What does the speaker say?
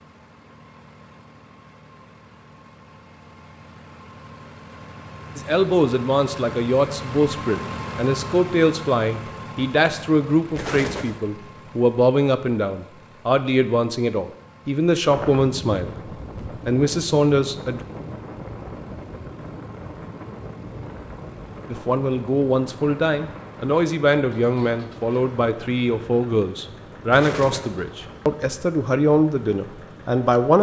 His elbows advanced like a yacht's bowsprit, and his coat-tails flying, he dashed through a group of tradespeople who were bobbing up and down, hardly advancing at all. Even the shopwoman smiled, and Mrs. Saunders if one will go once full-time. A noisy band of young men, followed by 3 or 4 girls, ran across the bridge. Esther to hurry on with the dinner, and by 1